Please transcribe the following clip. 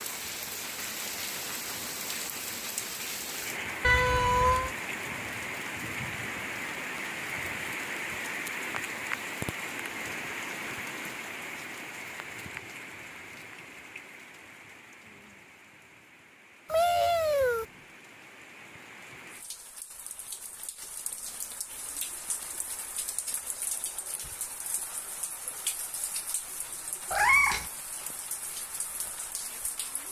(no speech)